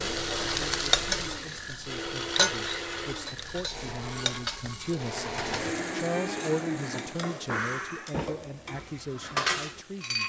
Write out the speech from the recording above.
Instances of rigor which the court denominated contumacy, Charles ordered his attorney general to enter an accusation of high treason